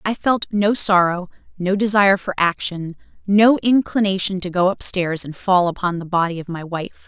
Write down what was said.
I felt no sorrow, no desire for action, no inclination to go upstairs and fall upon the body of my wife.